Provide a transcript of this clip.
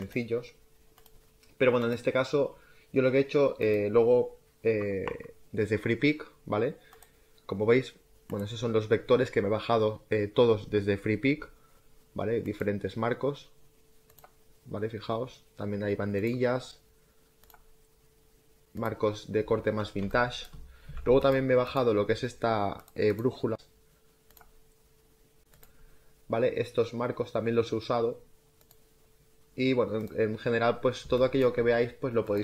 sencillos. Pero bueno, en este caso yo lo que he hecho luego desde FreePik, ¿vale? Como veis, bueno, esos son los vectores que me he bajado todos desde FreePik, ¿vale? Diferentes marcos, ¿vale? Fijaos, también hay banderillas, marcos de corte más vintage. Luego también me he bajado lo que es esta brújula, ¿vale? Estos marcos también los he usado. Y bueno, en general pues todo aquello que veáis pues lo podéis